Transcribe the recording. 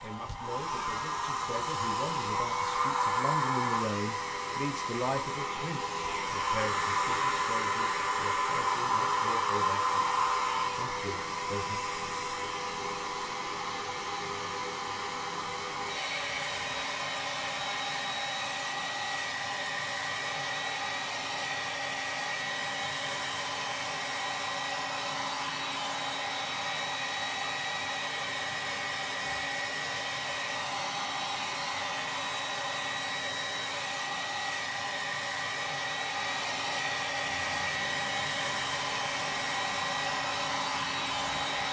They must know that the Richard beggar who wanders about the streets of London in the rain leads the life of a prince, who carries his business soldiers to a castle much more ornate. That's good, isn't it?